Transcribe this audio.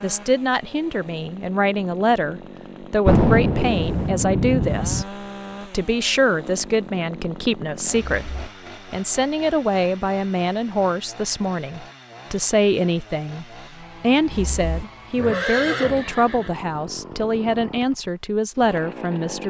This did not hinder me in writing a letter, though with great pain, as I do this, to be sure this good man can keep no secret, and sending it away by a man and horse this morning, to say anything. And he said he would very little trouble the house till he had an answer to his letter from Mr.